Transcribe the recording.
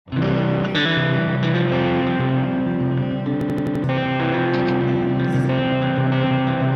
(no speech)